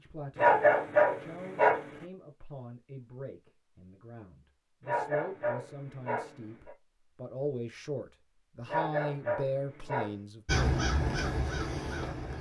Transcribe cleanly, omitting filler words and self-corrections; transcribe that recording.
plateau, Charles came upon a break in the ground. The slope was sometimes steep, but always short. The high, bare plains of